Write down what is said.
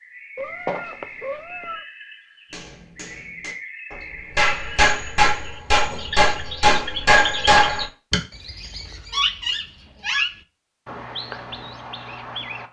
(no speech)